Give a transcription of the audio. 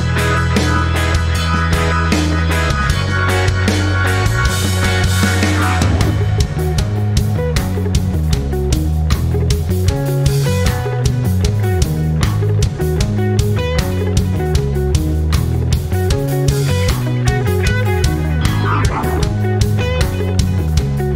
(no speech)